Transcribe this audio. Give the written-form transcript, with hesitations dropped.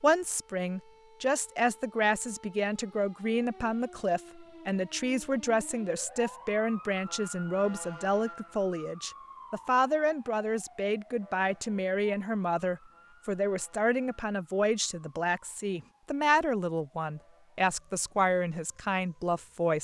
One spring, just as the grasses began to grow green upon the cliff, and the trees were dressing their stiff, barren branches in robes of delicate foliage, the father and brothers bade goodbye to Mary and her mother, for they were starting upon a voyage to the Black Sea. "The matter, little one?" asked the squire in his kind, bluff voice.